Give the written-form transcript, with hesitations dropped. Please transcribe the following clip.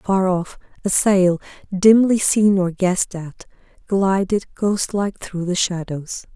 Far off, a sail, dimly seen or guessed at, glided ghost-like through the shadows.